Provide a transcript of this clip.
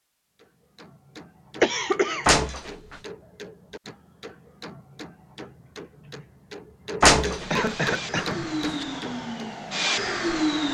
(no speech)